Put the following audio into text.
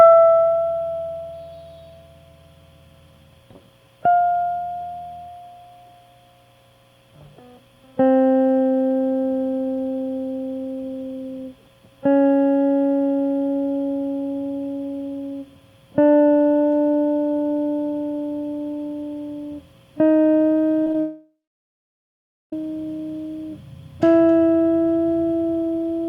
(no speech)